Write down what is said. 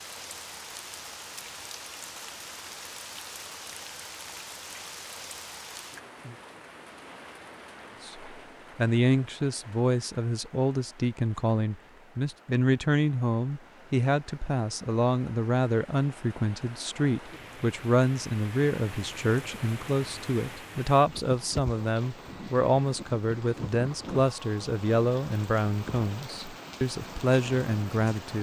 And the anxious voice of his oldest deacon calling, in returning home, he had to pass along the rather unfrequented street, which runs in the rear of his church and close to it. The tops of some of them were almost covered with dense clusters of yellow and brown cones. Of pleasure and gratitude